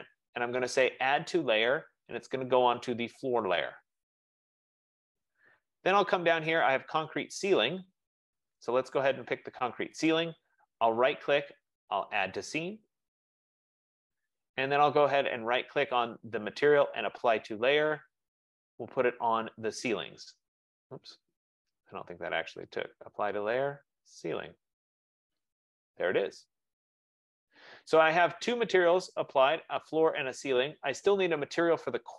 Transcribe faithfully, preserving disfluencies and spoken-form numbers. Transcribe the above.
and I'm going to say add to layer, and it's going to go onto the floor layer. Then I'll come down here. I have concrete ceiling. So let's go ahead and pick the concrete ceiling. I'll right click, I'll add to scene. And then I'll go ahead and right click on the material and apply to layer. We'll put it on the ceilings. Oops, I don't think that actually took. Apply to layer, ceiling. There it is. So I have two materials applied, a floor and a ceiling. I still need a material for the